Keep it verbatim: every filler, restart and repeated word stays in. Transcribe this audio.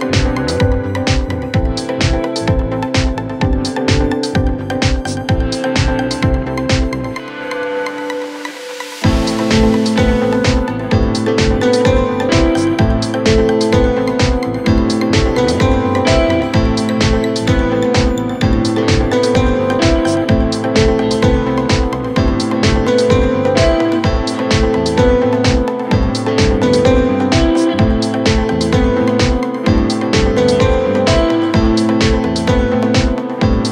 (no speech)